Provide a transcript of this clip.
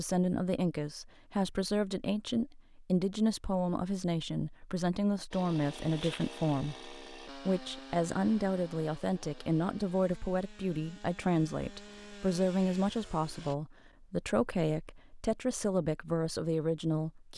descendant of the Incas, has preserved an ancient indigenous poem of his nation presenting the storm myth in a different form, which, as undoubtedly authentic and not devoid of poetic beauty, I translate, preserving as much as possible the trochaic, tetrasyllabic verse of the original